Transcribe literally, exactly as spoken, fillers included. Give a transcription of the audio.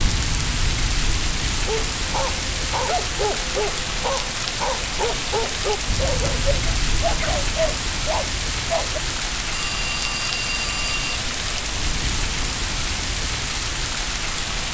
(no speech)